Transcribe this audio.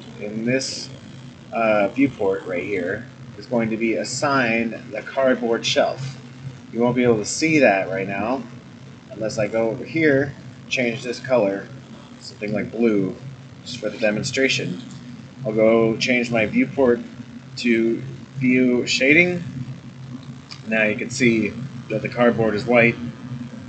in this viewport right here is going to be assigned the cardboard shelf. You won't be able to see that right now unless I go over here, change this color, something like blue, just for the demonstration. I'll go change my viewport to view shading. Now you can see that the cardboard is white